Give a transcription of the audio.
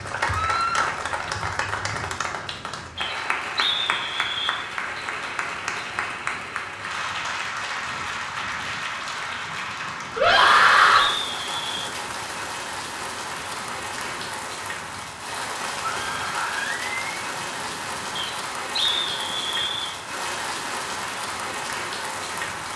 (no speech)